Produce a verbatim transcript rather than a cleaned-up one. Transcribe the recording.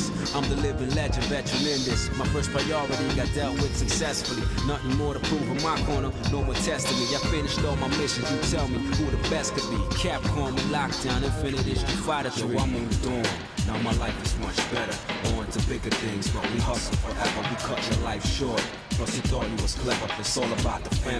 I'm the living legend, veteran in this. My first priority got dealt with successfully. Nothing more to prove in my corner, no more testing me. I finished all my missions, you tell me who the best could be. Capcom and Lockdown, Infinity Street Fighter three. Yo, I moved on, now my life is much better. On to bigger things, but we hustle forever. We cut your life short, plus you thought you was clever. It's all about the family.